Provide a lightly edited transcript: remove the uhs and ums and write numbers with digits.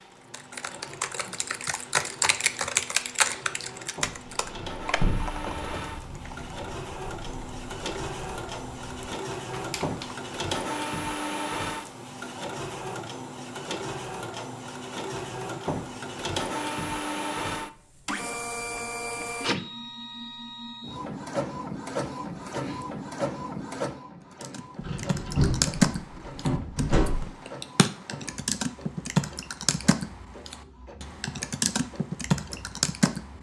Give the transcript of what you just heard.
(no speech)